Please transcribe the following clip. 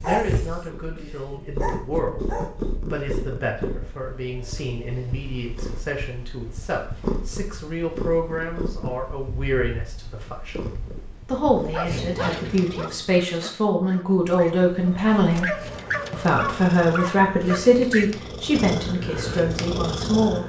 There is not a good film in the world but is the better for being seen in immediate succession to itself. 6-reel programs are a weariness to the fashion. The hall they entered had the beauty of spacious form and good old oaken panelling. Found for her with rapid lucidity, she bent and kissed Rosie once more.